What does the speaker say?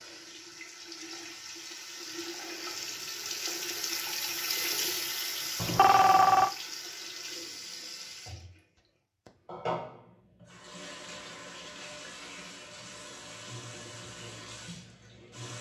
(no speech)